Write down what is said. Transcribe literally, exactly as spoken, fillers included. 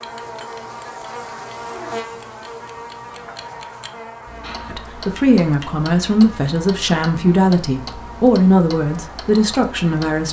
The freeing of commerce from the fetters of sham feudality, or, in other words, the destruction of aristocracy.